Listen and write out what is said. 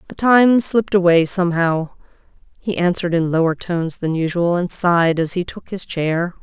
The time slipped away somehow. He answered in lower tones than usual and sighed as he took his chair,